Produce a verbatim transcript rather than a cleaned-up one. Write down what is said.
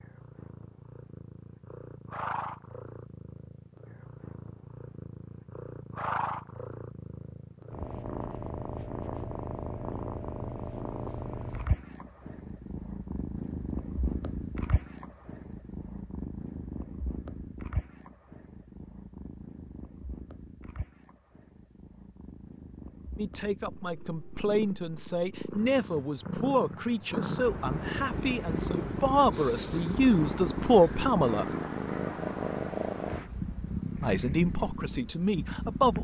Me take up my complaint and say, never was poor creature so unhappy and so barbarously used as poor Pamela. Lies and hypocrisy to me, above